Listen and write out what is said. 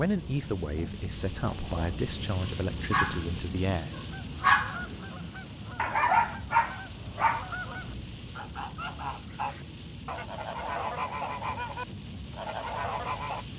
When an ether wave is set up by a discharge of electricity into the air,